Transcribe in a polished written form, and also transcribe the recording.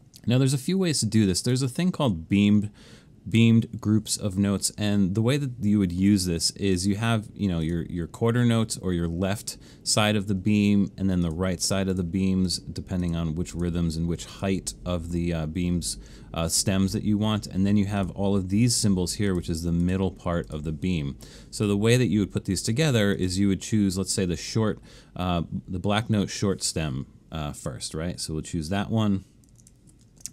Now there's a few ways to do this. There's a thing called beamed groups of notes, and the way that you would use this is you have, you know, your quarter notes or your left side of the beam and then the right side of the beams, depending on which rhythms and which height of the beams stems that you want, and then you have all of these symbols here, which is the middle part of the beam. So the way that you would put these together is you would choose, let's say, the black note short stem first, right? So we'll choose that one.